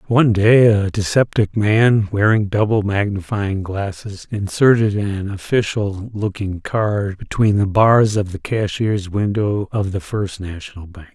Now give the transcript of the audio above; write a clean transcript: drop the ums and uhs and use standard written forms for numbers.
One day, a dyspeptic man wearing double magnifying glasses inserted an official-looking card between the bars of the cashier's window of the First National Bank.